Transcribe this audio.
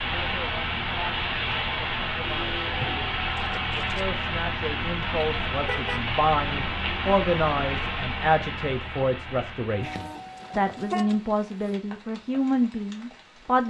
First natural impulse was to combine, organize, and agitate for its restoration. That was an impossibility for a human being, but